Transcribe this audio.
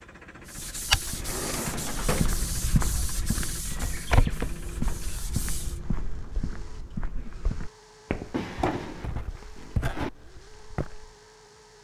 (no speech)